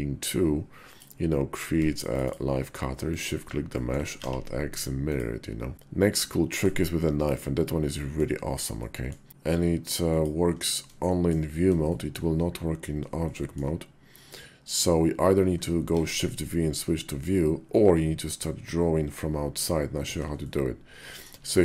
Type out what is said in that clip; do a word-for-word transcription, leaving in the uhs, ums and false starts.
two, you know, create a live cutter, shift click the mesh, alt X and mirror it, you know. Next cool trick is with a knife, and that one is really awesome, okay? And it uh, works only in view mode, it will not work in object mode. So we either need to go shift V and switch to view, or you need to start drawing from outside, and I'll show you how to do it.